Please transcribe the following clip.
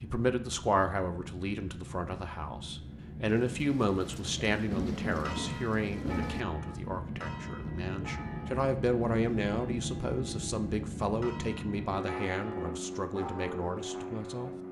He permitted the squire, however, to lead him to the front of the house, and in a few moments was standing on the terrace, hearing an account of the architecture of the mansion. Could I have been what I am now, do you suppose, if some big fellow had taken me by the hand when I was struggling to make an artist of myself?